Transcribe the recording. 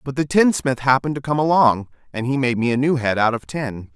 But the tinsmith happened to come along, and he made me a new head out of tin.